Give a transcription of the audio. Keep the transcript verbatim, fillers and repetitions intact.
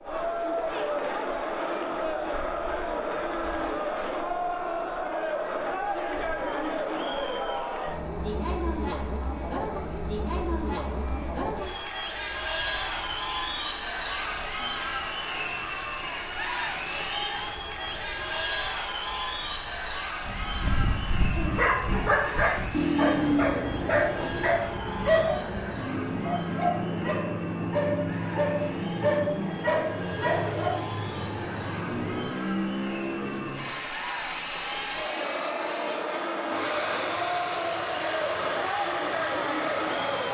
(no speech)